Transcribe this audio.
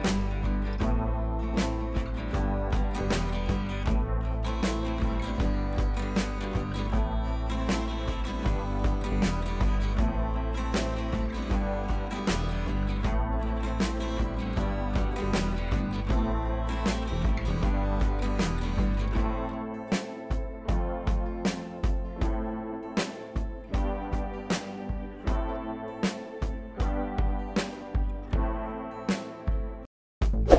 (no speech)